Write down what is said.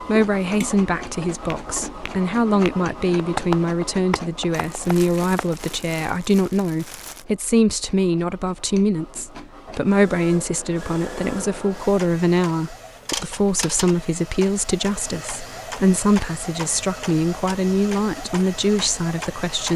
Mowbray hastened back to his box, and how long it might be between my return to the Jewess and the arrival of the chair I do not know. It seemed to me not above 2 minutes, but Mowbray insisted upon it that it was a full quarter of an hour, the force of some of his appeals to justice, and some passages struck me in quite a new light on the Jewish side of the question.